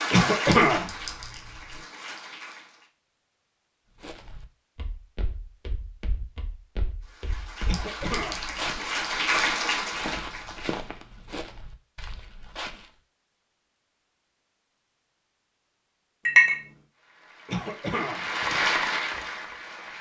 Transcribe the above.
(no speech)